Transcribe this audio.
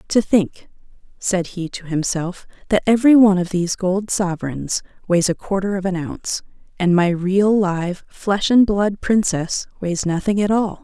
"To think," said he to himself, "that every one of these gold sovereigns weighs 1/4 of an ounce, and my real live flesh-and-blood princess weighs nothing at all.